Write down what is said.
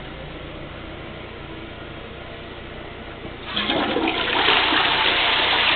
(no speech)